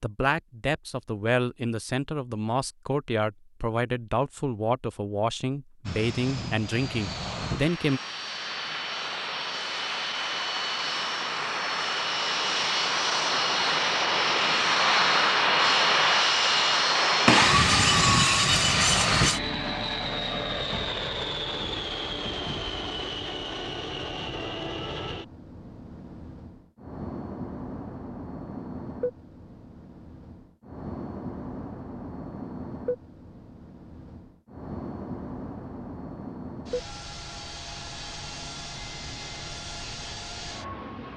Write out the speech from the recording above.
The black depths of the well in the center of the mosque courtyard provided doubtful water for washing, bathing, and drinking. Then came